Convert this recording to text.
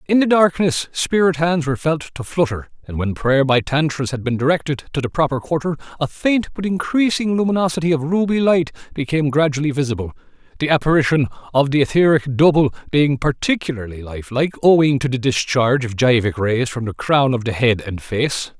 In the darkness, spirit hands were felt to flutter, and when prayer by tantras had been directed to the proper quarter, a faint but increasing luminosity of ruby light became gradually visible, the apparition of the etheric double being particularly lifelike owing to the discharge of Jaivic rays from the crown of the head and face.